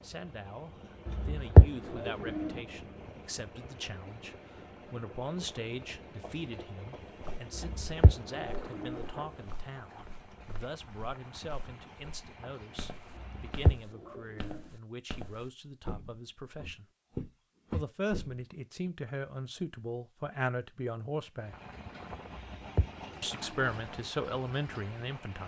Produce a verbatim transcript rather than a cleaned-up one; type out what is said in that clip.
Sandow, then a youth without reputation, accepted the challenge, went up on the stage, defeated him, and since Samson's act had been the talk of the town, thus brought himself into instant notice, the beginning of a career in which he rose to the top of his profession. For the first minute it seemed to her unsuitable for Anna to be on horseback. This experiment is so elementary and infantile